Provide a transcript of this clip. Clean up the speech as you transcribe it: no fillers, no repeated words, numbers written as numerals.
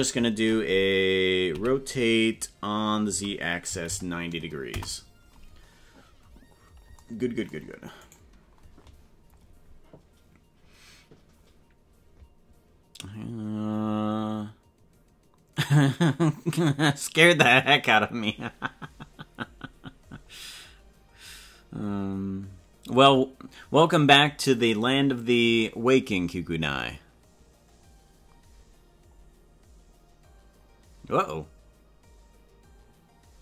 Just gonna do a rotate on the z-axis 90 degrees. Good, good, good, good. Scared the heck out of me. Well, welcome back to the land of the waking, Kukunai. Uh-oh.